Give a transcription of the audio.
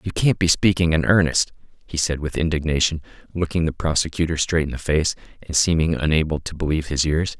"You can't be speaking in earnest," he said with indignation, looking the prosecutor straight in the face and seeming unable to believe his ears.